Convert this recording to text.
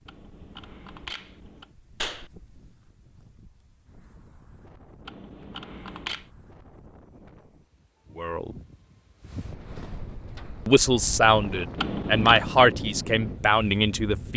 World. Whistles sounded, and my hearties came bounding into the